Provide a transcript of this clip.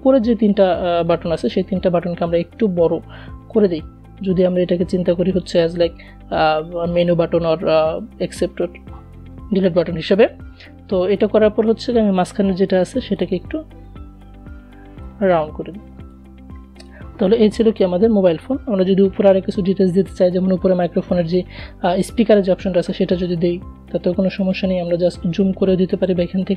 পরে যে তিনটা বাটন আছে সেই তিনটা বাটনকে আমরা একটু বড় করে দিই। যদি আমরা এটাকে চিন্তা করি হচ্ছে as like menu button or accept or delete button হিসেবে, তো এটা করার পর হচ্ছে আমি মাঝখানে যেটা আছে সেটাকে একটু রাউন্ড করে দিই। তাহলে এই ছিল কি আমাদের মোবাইল ফোন। আমরা যদি উপরে আরও কিছু ডিটেলস দিতে চাই, যেমন উপরে মাইক্রোফোনের যে স্পিকারের যে অপশনটা আছে সেটা যদি দিই তাতেও কোনো সমস্যা নেই, আমরা জাস্ট জুম করে দিতে পারি বা এখান থেকে